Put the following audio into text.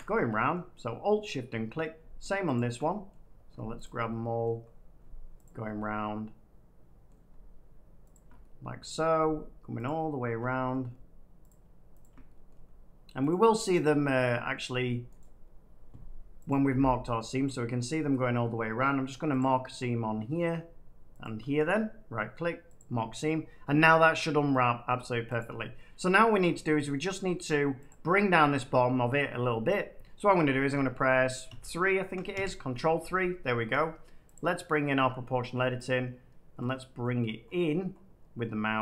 going round. So Alt, Shift and click. Same on this one. So let's grab them all, going round like so, coming all the way around. And we will see them actually when we've marked our seam, so we can see them going all the way around. I'm just going to mark a seam on here and here then. Right click, mark seam, and now that should unwrap absolutely perfectly. So now what we need to do is we just need to bring down this bottom of it a little bit. So what I'm going to do is I'm going to press 3, I think it is, Control 3, there we go. Let's bring in our proportional editing and let's bring it in with the mouse.